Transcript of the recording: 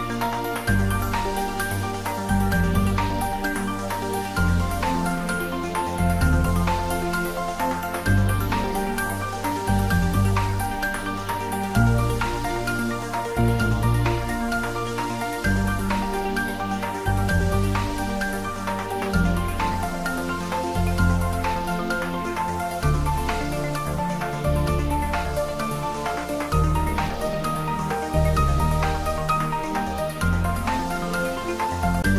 (no speech)